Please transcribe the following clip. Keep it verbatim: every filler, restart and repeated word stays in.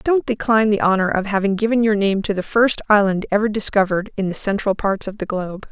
Don't decline the honor of having given your name to the first island ever discovered in the central parts of the globe.